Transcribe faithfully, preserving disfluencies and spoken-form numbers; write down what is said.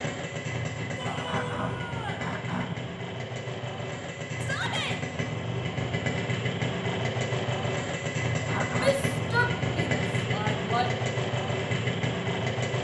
(no speech)